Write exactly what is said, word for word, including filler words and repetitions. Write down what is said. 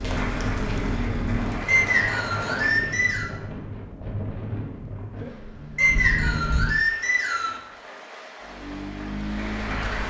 (no speech)